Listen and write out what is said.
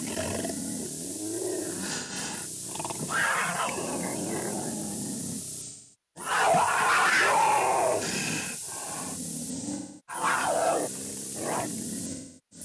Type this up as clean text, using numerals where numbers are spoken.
(no speech)